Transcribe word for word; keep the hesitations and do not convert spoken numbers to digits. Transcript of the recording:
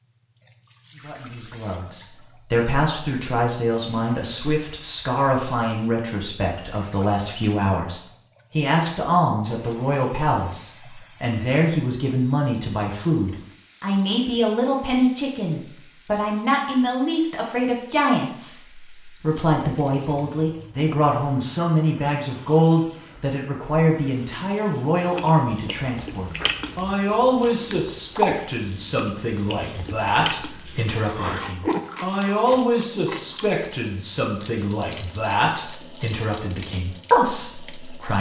But these drugs, there passed through Trysdale's mind a swift, scarifying retrospect of the last few hours. He asked alms at the royal palace, and there he was given money to buy food. I may be a little penny chicken, but I'm not in the least afraid of giants, replied the boy boldly. They brought home so many bags of gold that it required the entire royal army to transport it. I always suspected something like that, interrupted the king. I always suspected something like that, interrupted the king. Us!